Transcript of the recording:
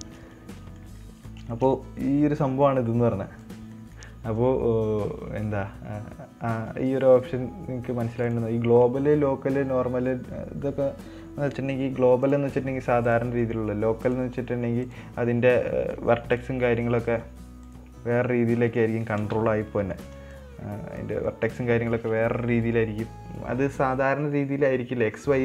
അപ്പോൾ ഈ ഒരു സംഭവമാണ് ഇതെന്ന് പറഞ്ഞത്. അപ്പോൾ എന്താ ഈ ഒരു ഓപ്ഷൻ നിങ്ങൾക്ക് മനസ്സിലായിട്ടുണ്ടോ? ഈ ഗ്ലോബല്, ലോക്കല്, നോർമല് ഇതൊക്കെ എന്ന് വെച്ചിട്ടുണ്ടെങ്കിൽ ഗ്ലോബൽ എന്ന് വെച്ചിട്ടുണ്ടെങ്കിൽ സാധാരണ രീതിയിലുള്ള, ലോക്കൽ എന്ന് വെച്ചിട്ടുണ്ടെങ്കിൽ അതിൻ്റെ വെർട്ടെക്സും കാര്യങ്ങളൊക്കെ വേറെ രീതിയിലേക്കായിരിക്കും കൺട്രോളായിപ്പോൾ തന്നെ. അതിൻ്റെ വെർട്ടെക്സും കാര്യങ്ങളൊക്കെ വേറൊരു രീതിയിലായിരിക്കും. അത് സാധാരണ രീതിയിലായിരിക്കില്ല. XY